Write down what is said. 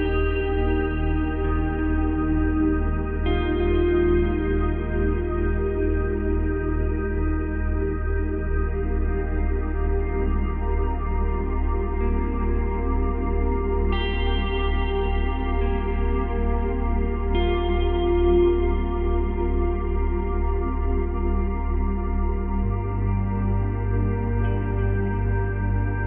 (no speech)